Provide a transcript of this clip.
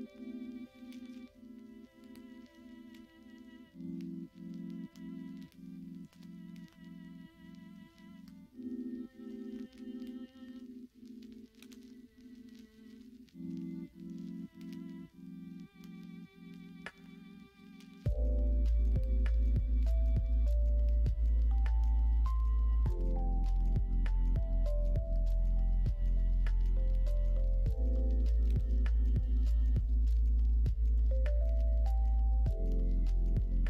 (no speech)